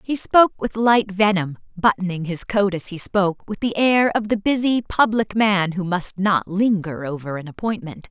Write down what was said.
He spoke with light venom, buttoning his coat as he spoke with the air of the busy public man who must not linger over an appointment.